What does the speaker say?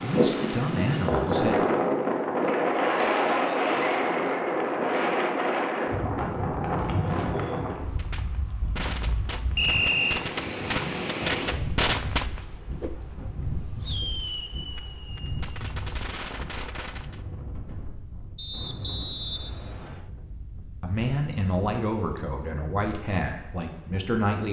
These dumb animals had... A man in a light overcoat and a white hat, like Mr. Knightley